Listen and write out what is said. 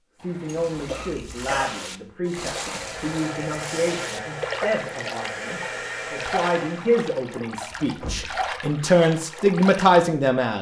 using only to, Latin, the prefect, to use denunciation instead of argument, replied in his opening speech, in turn stigmatizing them as